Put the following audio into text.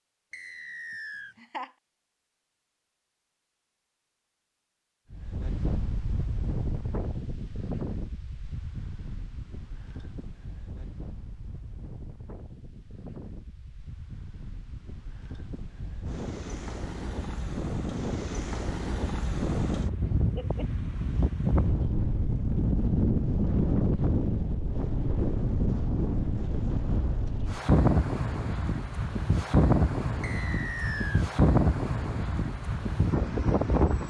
(no speech)